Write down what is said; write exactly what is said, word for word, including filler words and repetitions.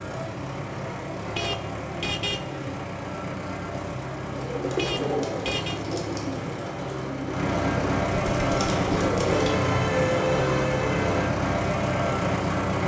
(no speech)